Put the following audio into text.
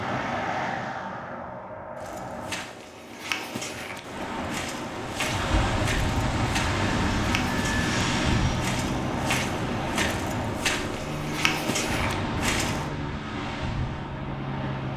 (no speech)